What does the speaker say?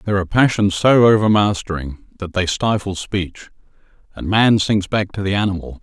There are passions so overmastering that they stifle speech, and man sinks back to the animal,